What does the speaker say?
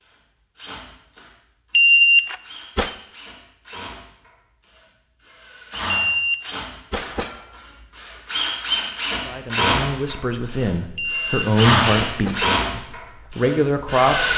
By the man whispers within, her own heart beats. Regular crop